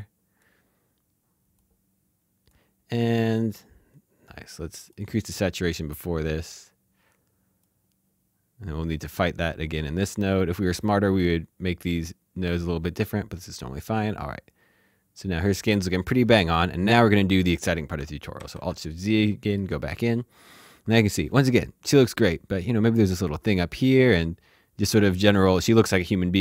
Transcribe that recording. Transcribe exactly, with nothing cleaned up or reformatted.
And nice. Let's increase the saturation before this. And then we'll need to fight that again in this node. If we were smarter, we would make these nodes a little bit different, but this is normally fine. All right. So now her skin's looking pretty bang on. And now we're going to do the exciting part of the tutorial. So Alt Shift Z again, go back in. And I can see, once again, she looks great. But, you know, maybe there's this little thing up here and just sort of general, she looks like a human being.